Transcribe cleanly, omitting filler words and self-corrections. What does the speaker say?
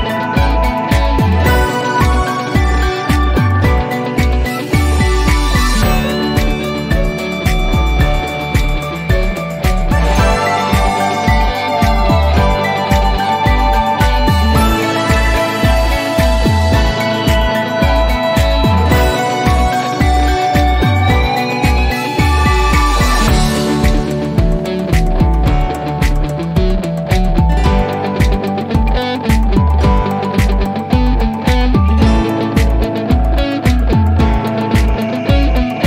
(no speech)